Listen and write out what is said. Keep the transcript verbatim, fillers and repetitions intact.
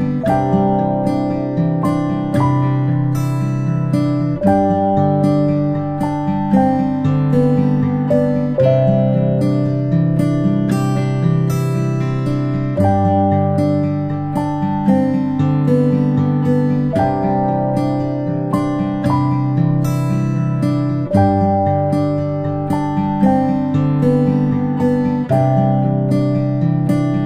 (no speech)